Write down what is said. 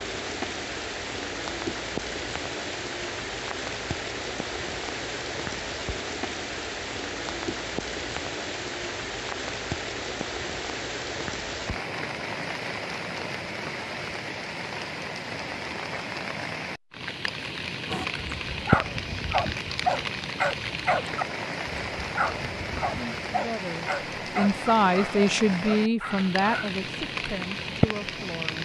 In size, they should be from that of a 6/10 to a florin.